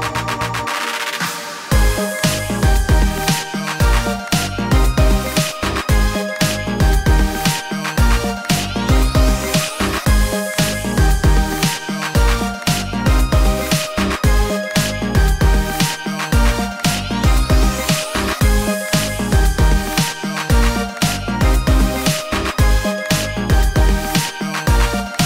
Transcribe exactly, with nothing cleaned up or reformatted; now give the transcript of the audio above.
(no speech)